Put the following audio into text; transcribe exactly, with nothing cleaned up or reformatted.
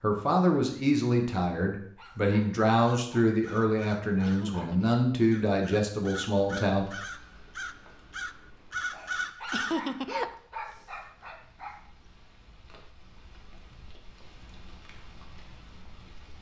Her father was easily tired, but he drowsed through the early afternoons when a none too digestible small town